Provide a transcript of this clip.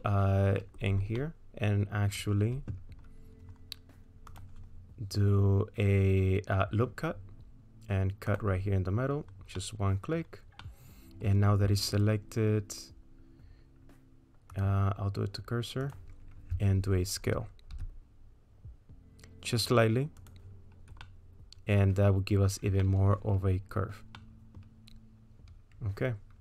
in here and actually do a loop cut and cut right here in the middle, just one click. And now that it's selected, I'll do it to cursor and do a scale just slightly, and that will give us even more of a curve. Okay.